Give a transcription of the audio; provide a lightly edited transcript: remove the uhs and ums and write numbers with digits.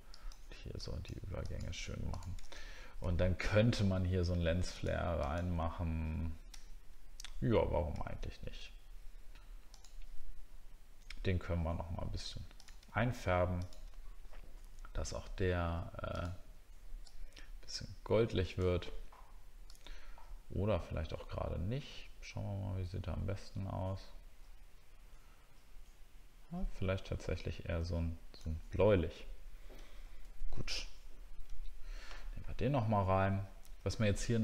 Hier so die Übergänge schön machen. Und dann könnte man hier so ein Lensflare reinmachen. Ja, warum eigentlich nicht? Den können wir noch mal ein bisschen einfärben, dass auch der ein bisschen goldlich wird. Oder vielleicht auch gerade nicht. Schauen wir mal, wie sieht er am besten aus. Ja, vielleicht tatsächlich eher so ein bläulich. Gut. Nehmen wir den noch mal rein. Was wir jetzt hier